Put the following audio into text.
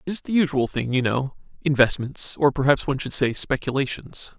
is the usual thing, you know, investments, or perhaps one should say speculations.